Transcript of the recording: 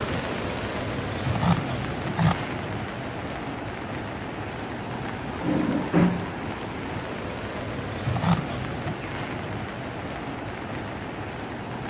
(no speech)